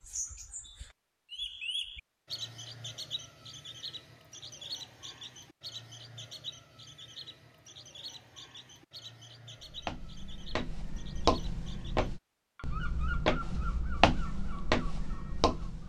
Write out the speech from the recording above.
(no speech)